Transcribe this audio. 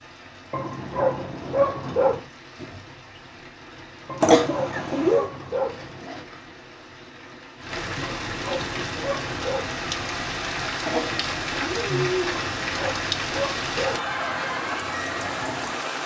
(no speech)